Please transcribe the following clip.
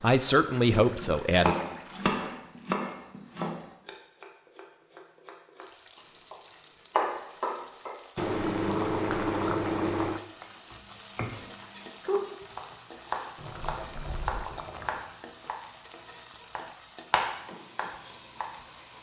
I certainly hope so, Eddie.